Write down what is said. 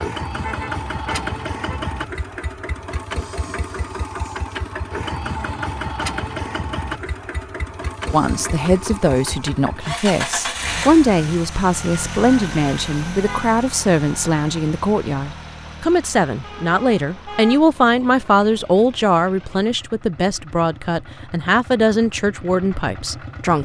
Once the heads of those who did not confess. One day he was passing a splendid mansion with a crowd of servants lounging in the courtyard. "Come at 7, not later, and you will find my father's old jar replenished with the best broadcut and half a dozen churchwarden pipes. Drunk